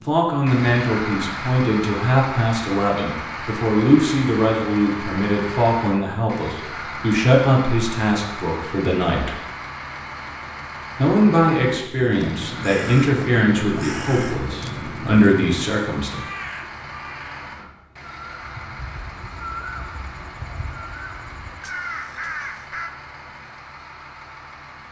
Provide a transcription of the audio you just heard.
Clock on the mantelpiece pointed to 11:30 before Lucy the Resolute permitted Falkland the Helpless to shut up his task book for the night. Knowing by experience that interference would be hopeless under these circumstances,